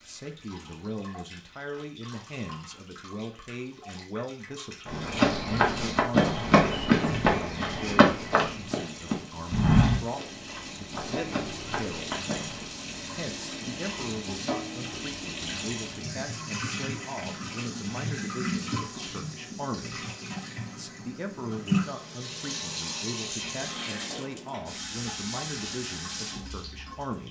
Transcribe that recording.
The safety of the realm was entirely in the hands of its well-paid and well-disciplined National Army. Where the efficiency of the army was fraught with deadliest perils. Hence, the emperor was not unfrequently able to catch and slay off one of the minor divisions of the Turkish army. The emperor was not unfrequently able to catch and slay off one of the minor divisions of the Turkish army.